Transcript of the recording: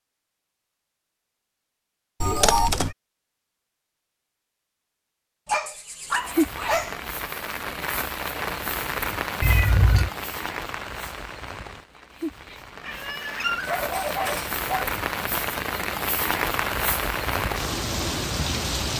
(no speech)